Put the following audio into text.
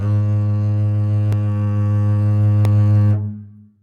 (no speech)